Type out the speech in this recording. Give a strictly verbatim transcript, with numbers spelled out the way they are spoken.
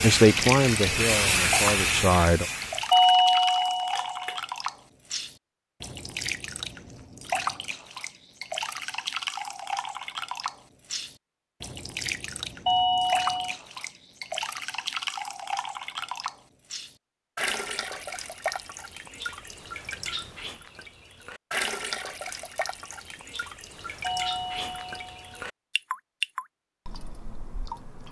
As they climbed the hill on the farther side,